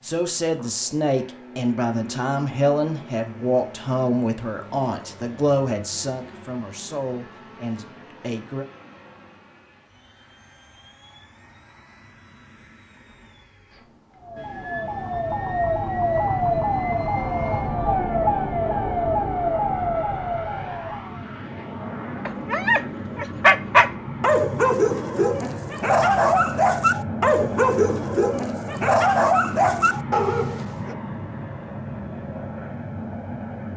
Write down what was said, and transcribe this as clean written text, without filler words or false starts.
So said the snake, and by the time Helen had walked home with her aunt, the glow had sunk from her soul, and a great